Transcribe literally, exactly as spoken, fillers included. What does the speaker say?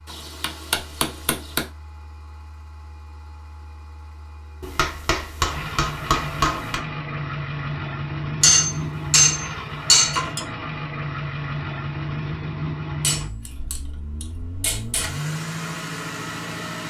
(no speech)